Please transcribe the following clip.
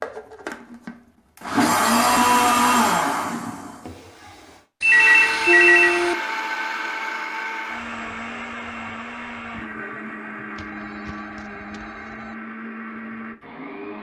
(no speech)